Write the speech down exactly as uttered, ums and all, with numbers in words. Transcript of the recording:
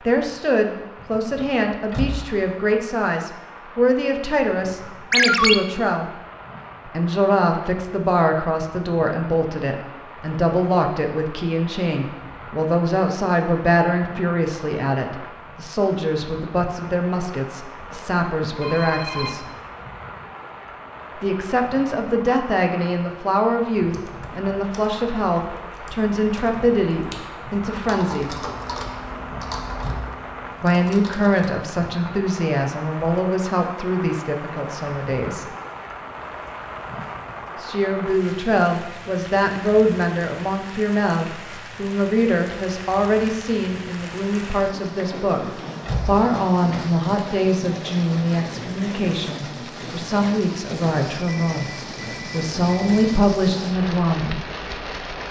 There stood close at hand a beech tree of great size, worthy of Tityrus and of Boulatruelle. Enjolras fixed the bar across the door and bolted it, and double locked it with key and chain, while those outside were battering furiously at it, the soldiers with the butts of their muskets, the sappers with their axes. The acceptance of the death agony in the flower of youth and in the flush of health turns intrepidity into frenzy. By a new current of such enthusiasm, Romola was helped through these difficult summer days. Sieur Boulatruelle was that road-mender of Montfermeil whom the reader has already seen in the gloomy parts of this book. Far on in the hot days of June, the excommunication, for some weeks arrived from Rome, was solemnly published in the Duomo.